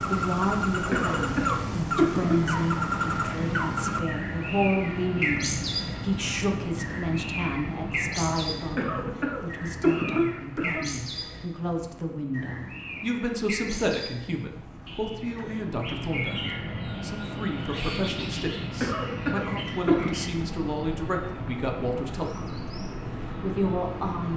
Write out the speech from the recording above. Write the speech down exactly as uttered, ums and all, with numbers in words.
The wild look around in frenzy and dirty despair, her horror leading him. He shook his clenched hand at the sky above him, which was still dark and cloudy, and closed the window. You've been so sympathetic and human, both you and Doctor Thorndyke. So free from professional stiffness. My aunt went over to see Mister Lawley directly we got Walter's telegram. With your eye